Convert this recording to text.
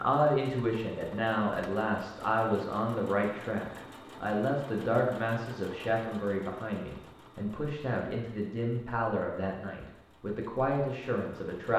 Odd intuition, and now, at last, I was on the right track. I left the dark masses of Shaphambury behind me, and pushed out into the dim pallor of that night, with the quiet assurance of a traveler